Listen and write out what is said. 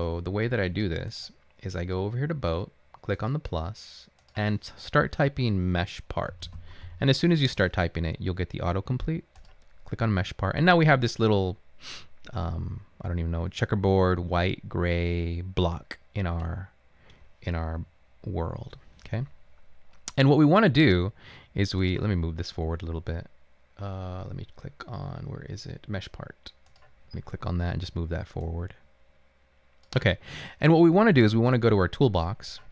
So the way that I do this is I go over here to boat, click on the plus, and start typing mesh part. And as soon as you start typing it, you'll get the autocomplete. Click on mesh part, and now we have this little, I don't even know, checkerboard, white, gray block in our world, okay? And what we want to do is let me move this forward a little bit. Let me click on, where is it? Mesh part. Let me click on that and just move that forward. Okay, and what we want to do is we want to go to our toolbox,